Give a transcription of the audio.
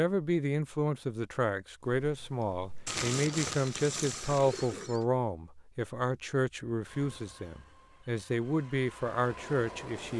Whatever be the influence of the tracts, great or small, they may become just as powerful for Rome if our church refuses them, as they would be for our church if she